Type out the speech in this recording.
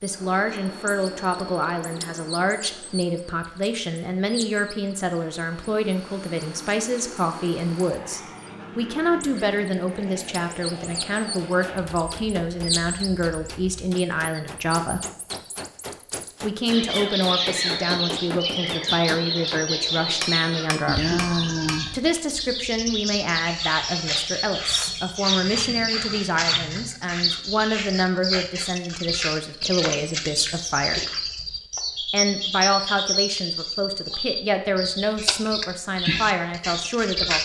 This large and fertile tropical island has a large native population, and many European settlers are employed in cultivating spices, coffee, and woods. We cannot do better than open this chapter with an account of the work of volcanoes in the mountain-girdled East Indian island of Java. We came to open orifices down which we looked into the fiery river which rushed manly under our feet. To this description we may add that of Mr. Ellis, a former missionary to these islands, and one of the number who have descended to the shores of Kilaue's abyss of fire. And by all calculations were close to the pit, yet there was no smoke or sign of fire, and I felt sure that the